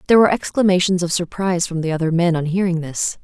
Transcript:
There were exclamations of surprise from the other men on hearing this.